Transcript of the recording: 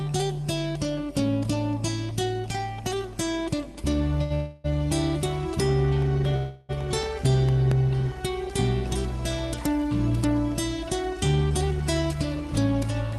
(no speech)